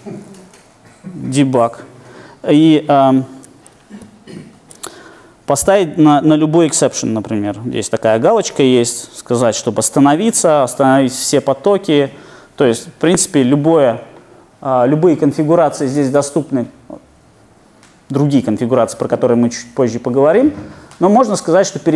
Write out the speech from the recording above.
debug. И поставить на любой exception, например. Здесь такая галочка есть, сказать, чтобы остановить все потоки. То есть, в принципе, любые конфигурации здесь доступны, другие конфигурации, про которые мы чуть позже поговорим. Но можно сказать, что